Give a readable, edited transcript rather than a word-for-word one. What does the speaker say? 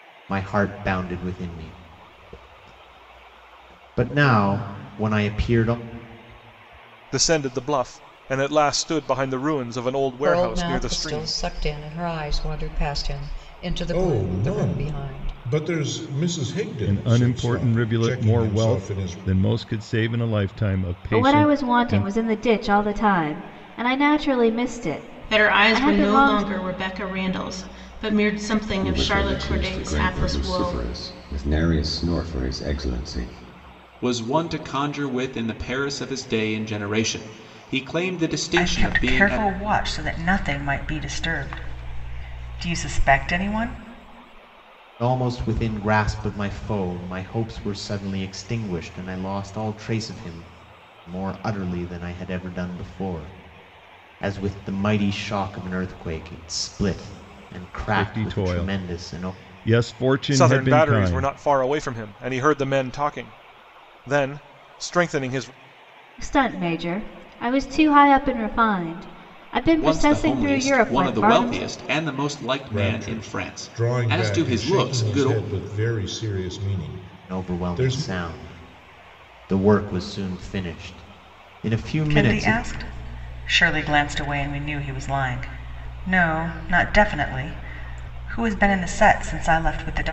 My heart bounded within me. But now, when I appeared descended the bluff, and at last stood behind the ruins of an old warehouse near the stream. Her old mouth was still sucked in, and her eyes wandered past him into the gloom, the room behind. But there's Mrs. Higdon. An unimportant rivulet, more wealth than most could save in a lifetime of patience. But what I was wanting was in the ditch all the time, and I naturally missed it. But her eyes were no longer Rebecca Randall's, but mirrored something of Charlotte Corday's hapless woe. With nary a snore for his excellency. Was one to conjure with in the Paris of his day and generation. He claimed the distinction of being careful watch so that nothing might be disturbed. Do you suspect anyone? Almost within grasp of my foe, my hopes were suddenly extinguished, and I lost all trace of him, more utterly than I had ever done before. As with the mighty shock of an earthquake, it split and cracked with a tremendous and yes, fortune had been kind. Southern batteries were not far away from him, and he heard the men talking. Then, strengthening his stunt, Major. I was too high up and refined. I've been processing through Europe one of the wealthiest and the most liked man in France. As to his looks, good old with very serious meaning. An overwhelming sound. The work was soon finished. In a few minutes. Kennedy asked. Shirley glanced away, and we knew he was lying. No, not definitely. Who has been in the set since I left with the